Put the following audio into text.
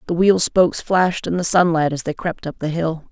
The wheel spokes flashed in the sunlight as they crept up the hill.